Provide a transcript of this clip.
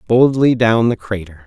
boldly down the crater.